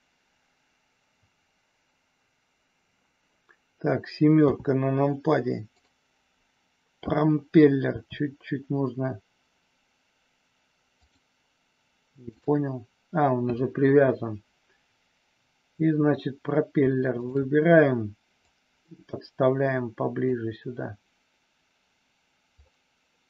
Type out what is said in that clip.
Так, семерка на нампаде. Промпеллер чуть-чуть можно. Не понял. А, он уже привязан. И значит пропеллер выбираем. Подставляем поближе сюда.